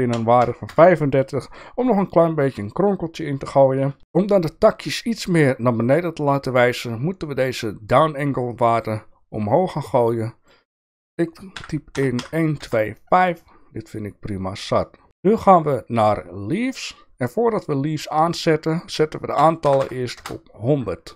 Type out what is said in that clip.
in een waarde van 35 om nog een klein beetje een kronkeltje in te gooien. Om dan de takjes iets meer naar beneden te laten wijzen, moeten we deze down angle waarde omhoog gaan gooien. Ik typ in 125, dit vind ik prima zat. Nu gaan we naar leaves. En voordat we leaves aanzetten, zetten we de aantallen eerst op 100.